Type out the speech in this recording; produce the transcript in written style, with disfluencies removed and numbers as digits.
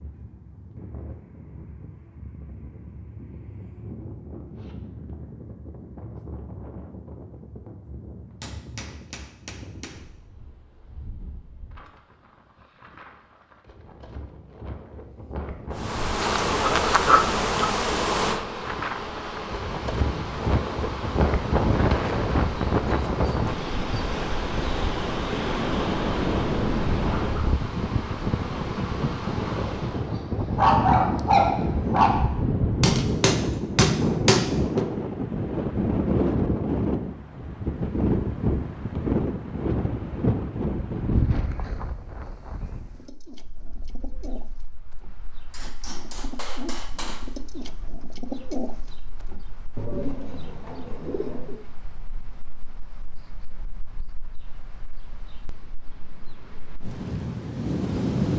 (no speech)